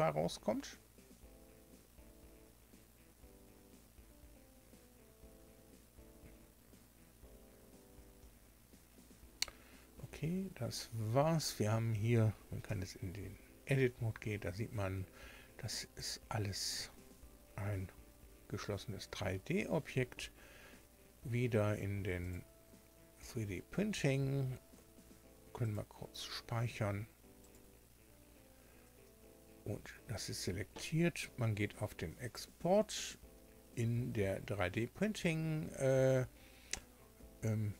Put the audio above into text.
rauskommt. Okay, das war's. Wir haben hier, man kann jetzt in den Edit-Mode gehen, da sieht man, das ist alles ein geschlossenes 3D-Objekt. Wieder in den 3D-Printing. Können wir kurz speichern. Und das ist selektiert. Man geht auf den Export in der 3D-Printing